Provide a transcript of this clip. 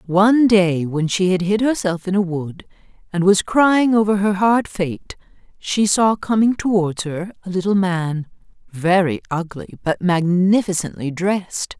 One day, when she had hid herself in a wood and was crying over her hard fate, she saw coming towards her a little man, very ugly but magnificently dressed.